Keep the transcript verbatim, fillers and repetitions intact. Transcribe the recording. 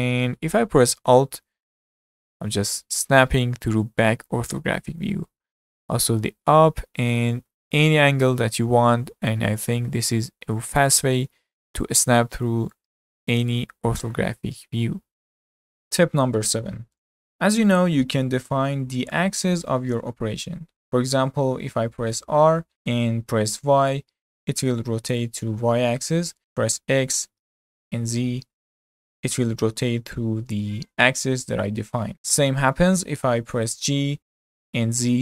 And if I press Alt, I'm just snapping through back orthographic view. Also the up and any angle that you want. And I think this is a fast way to snap through any orthographic view. Tip number seven. As you know, you can define the axis of your operation. For example, if I press R and press Y, it will rotate to Y axis. Press X and Z, it will rotate to the axis that I defined. Same happens if I press G and Z,